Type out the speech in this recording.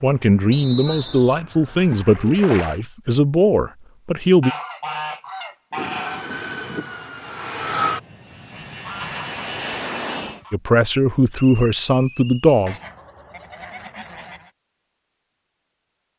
One can dream the most delightful things, but real life is a bore. But he'll be... the oppressor who threw her son to the dog.